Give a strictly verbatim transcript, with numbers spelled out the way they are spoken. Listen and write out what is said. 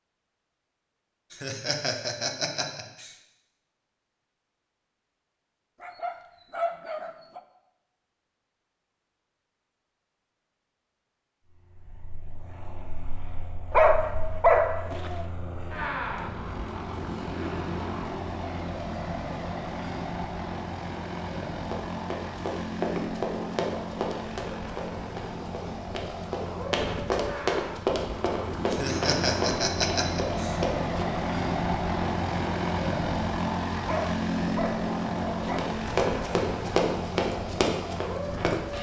(no speech)